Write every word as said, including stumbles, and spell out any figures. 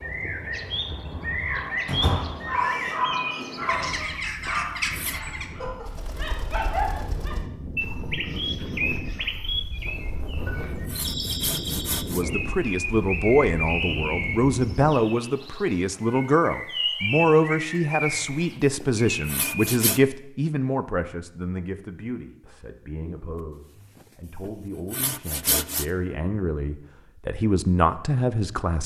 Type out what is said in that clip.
Was the prettiest little boy in all the world, Rosabella was the prettiest little girl. Moreover, she had a sweet disposition, which is a gift even more precious than the gift of beauty. Set being opposed, and told the old enchanter very angrily that he was not to have his class